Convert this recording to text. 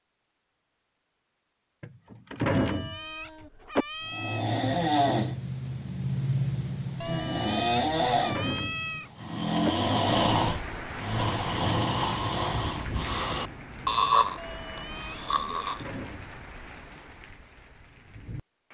(no speech)